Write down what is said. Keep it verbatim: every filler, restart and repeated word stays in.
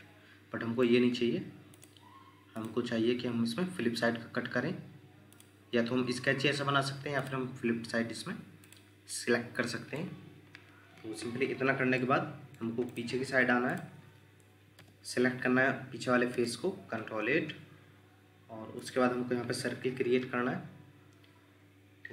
But हमको ये नहीं चाहिए, हमको चाहिए कि हम इसमें फ्लिप साइड का कट करें। या तो हम स्केच ऐसा बना सकते हैं या फिर हम फ्लिप साइड इसमें सिलेक्ट कर सकते हैं। तो सिंपली इतना करने के बाद हमको पीछे की साइड आना है, सिलेक्ट करना है पीछे वाले फेस को, कंट्रोल एट, और उसके बाद हमको यहाँ पे सर्किल क्रिएट करना है।